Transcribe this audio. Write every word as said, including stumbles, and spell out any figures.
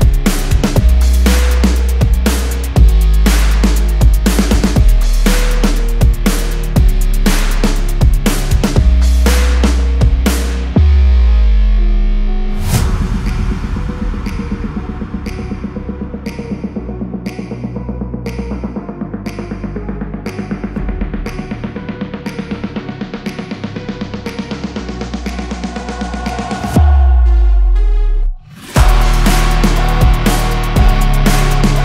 (no speech)